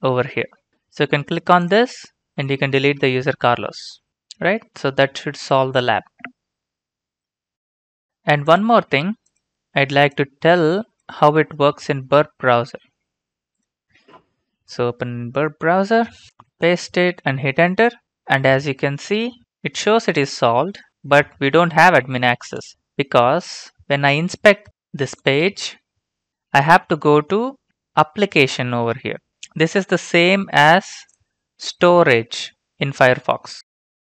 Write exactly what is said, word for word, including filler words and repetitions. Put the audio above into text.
over here. So you can click on this and you can delete the user Carlos, right? So that should solve the lab. And one more thing, I'd like to tell how it works in Burp browser. So open Burp browser, paste it and hit enter. And as you can see, it shows it is solved, but we don't have admin access because when I inspect this page, I have to go to application over here. This is the same as storage in Firefox.